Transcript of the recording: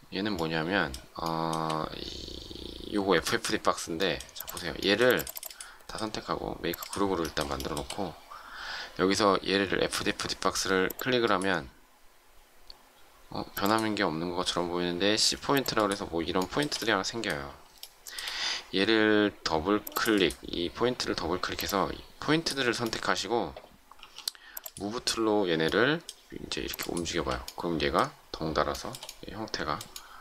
얘는 뭐냐면 요거 FFD 박스인데, 자 보세요. 얘를 다 선택하고 메이커 그룹으로 일단 만들어 놓고, 여기서 얘를 FFD 박스를 클릭을 하면 변하는 게 없는 것처럼 보이는데 C 포인트라고 해서 뭐 이런 포인트들이 하나 생겨요. 얘를 더블 클릭, 이 포인트를 더블 클릭해서 포인트들을 선택하시고 무브 툴로 얘네를 이제 이렇게 움직여 봐요. 그럼 얘가 덩달아서 형태가